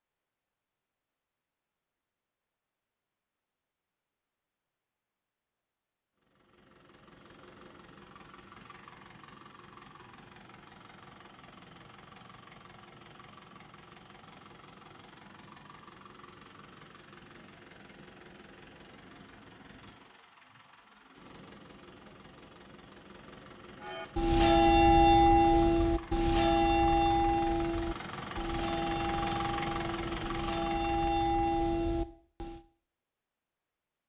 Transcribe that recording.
(no speech)